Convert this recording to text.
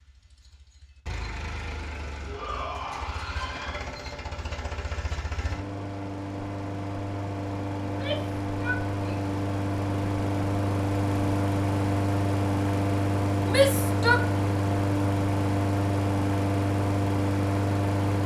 (no speech)